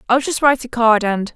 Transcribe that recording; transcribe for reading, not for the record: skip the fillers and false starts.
I'll just write a card and